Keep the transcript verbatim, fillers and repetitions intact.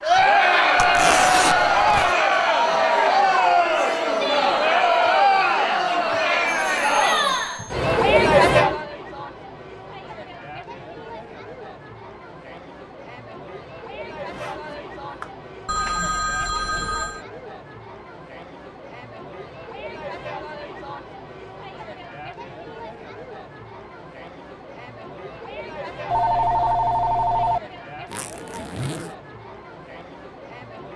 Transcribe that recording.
(no speech)